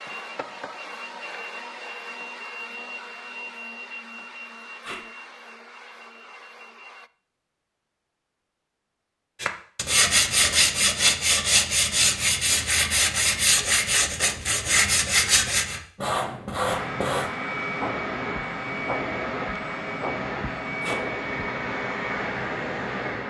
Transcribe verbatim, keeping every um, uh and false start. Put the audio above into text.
(no speech)